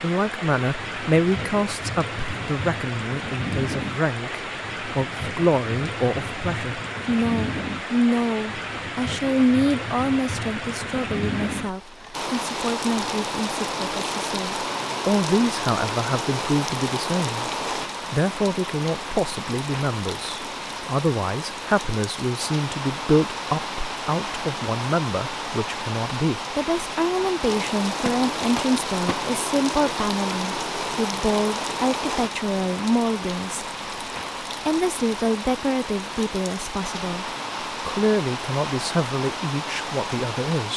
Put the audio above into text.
In like manner, may we cast up the reckoning in case of rank, of glory, or of pleasure. No. I shall need all my strength to struggle with myself and support my grief in secret, as you say. All these, however, have been proved to be the same. Therefore they cannot possibly be members. Otherwise, happiness will seem to be built up out of one member, which cannot be. The best ornamentation for an entrance door is simple paneling with bold architectural moldings and as little decorative detail as possible. Clearly cannot be severally each what the other is.